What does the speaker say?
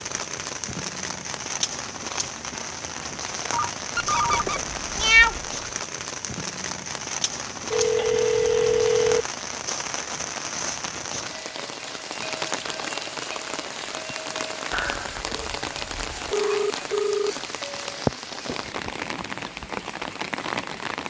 (no speech)